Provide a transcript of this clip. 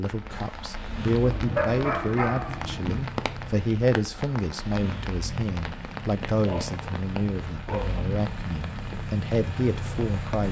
little cups wherewith he played very artificially, for he had his fingers made to his hand like those of Minerva or Arachne, and had heretofore cried